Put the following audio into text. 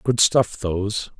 Good stuff, those.